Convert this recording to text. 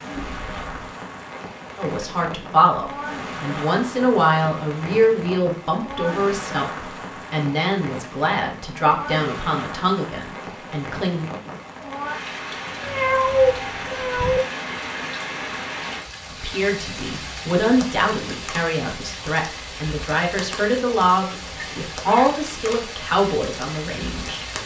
Was hard to follow, and once in a while a rear wheel bumped over a stump, and Nan was glad to drop down upon the tongue again and cling. Appeared to be would undoubtedly carry out his threat, and the drivers herded the log with all the skill of cowboys on the range.